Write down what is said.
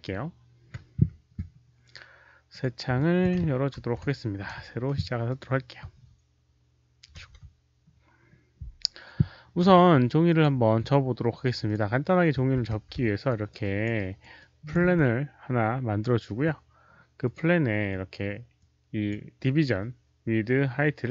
할게요. 새 창을 열어주도록 하겠습니다. 새로 시작하도록 할게요. 우선 종이를 한번 접어보도록 하겠습니다. 간단하게 종이를 접기 위해서 이렇게 플랜을 하나 만들어 주고요. 그 플랜에 이렇게 이 디비전 with 하이트를